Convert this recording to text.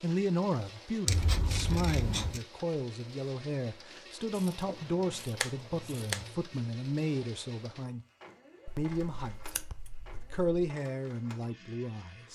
And Leonora, beautiful, smiling with her coils of yellow hair, stood on the top doorstep with a butler and a footman and a maid or so behind, medium height, curly hair and light blue eyes.